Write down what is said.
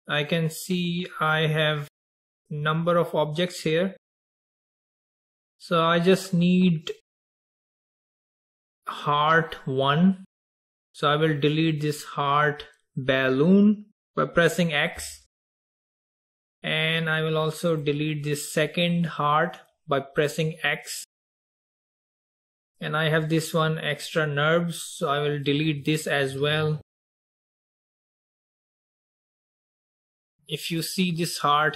I can see I have number of objects here. So I just need heart 1. So I will delete this heart balloon by pressing X. And I will also delete this second heart by pressing X. And I have this one extra nerves, so I will delete this as well. If you see this heart